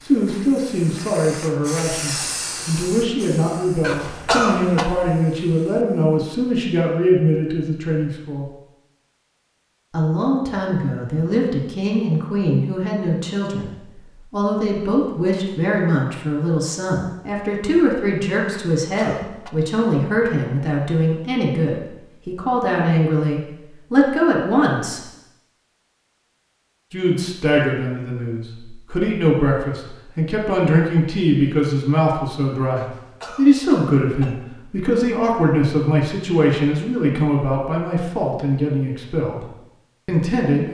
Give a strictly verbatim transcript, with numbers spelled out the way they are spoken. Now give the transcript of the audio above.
Sue still seemed sorry for her action, and to wish she had not rebelled, telling him at parting that she would let him know as soon as she got readmitted to the training school. A long time ago there lived a king and queen who had no children, although they both wished very much for a little son. After two or three jerks to his head, which only hurt him without doing any good, he called out angrily, "Let go at once!" Jude staggered under the news, could eat no breakfast, and kept on drinking tea because his mouth was so dry. It is so good of him, because the awkwardness of my situation has really come about by my fault in getting expelled. Intended